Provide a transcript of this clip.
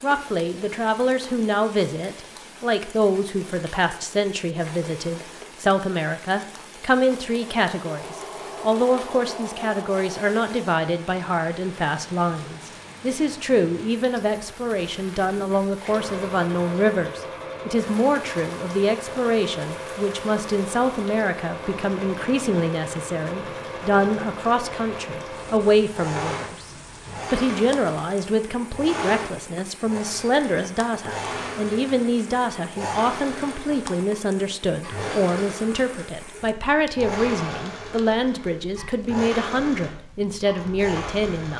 Roughly, the travelers who now visit, like those who for the past century have visited South America, come in 3 categories, although of course these categories are not divided by hard and fast lines. This is true even of exploration done along the courses of unknown rivers. It is more true of the exploration, which must in South America become increasingly necessary, done across country, away from the rivers. But he generalized with complete recklessness from the slenderest data, and even these data he often completely misunderstood or misinterpreted. By parity of reasoning, the land bridges could be made 100 instead of merely 10 in number.